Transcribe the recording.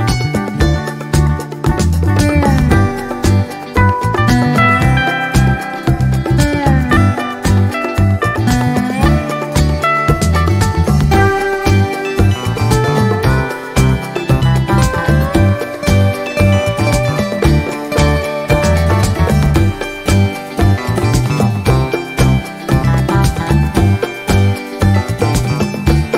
(no speech)